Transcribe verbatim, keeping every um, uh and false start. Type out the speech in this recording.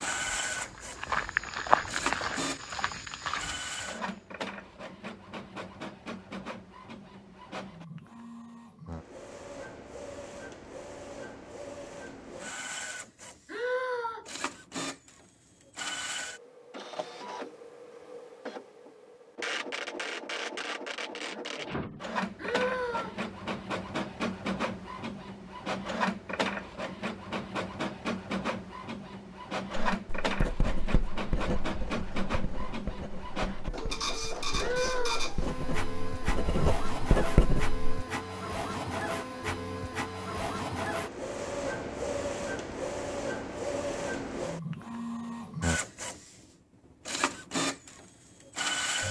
(no speech)